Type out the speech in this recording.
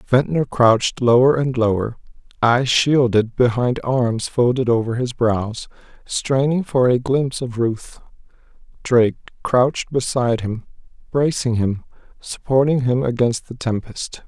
Ventnor crouched lower and lower, eyes shielded behind arms folded over his brows, straining for a glimpse of Ruth. Drake crouched beside him, bracing him, supporting him against the tempest.